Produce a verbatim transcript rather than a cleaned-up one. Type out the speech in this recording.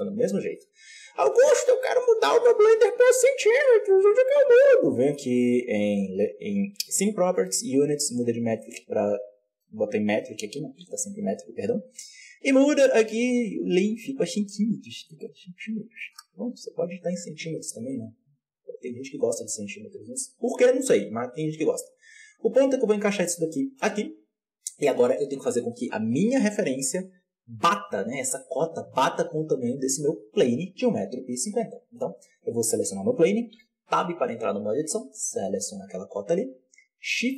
do mesmo jeito. Augusto, eu quero mudar o meu Blender por centímetros, onde é que eu mudo? Vem aqui em, em Scene Properties, Units, muda de Metric para... Bota em Metric aqui, não, está sempre Metric, perdão. E muda aqui o length para centímetros, centímetros. Bom, você pode estar em centímetros também, né? Tem gente que gosta de centímetros, por que? Não sei, mas tem gente que gosta. O ponto é que eu vou encaixar isso daqui aqui, e agora eu tenho que fazer com que a minha referência bata, né, essa cota bata com o tamanho desse meu plane de um metro e cinquenta. Então, eu vou selecionar meu plane, tab para entrar no modo edição, selecionar aquela cota ali, shift